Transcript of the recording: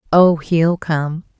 Oh, he'll come.